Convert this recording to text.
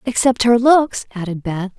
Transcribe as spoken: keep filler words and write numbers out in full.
Except her looks, added Beth.